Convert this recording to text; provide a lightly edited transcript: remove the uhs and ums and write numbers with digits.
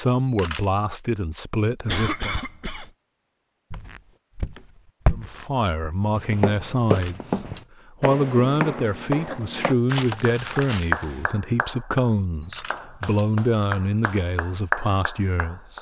Some were blasted and split as if by fire marking their sides, while the ground at their feet was strewn with dead fir needles and heaps of cones blown down in the gales of past years.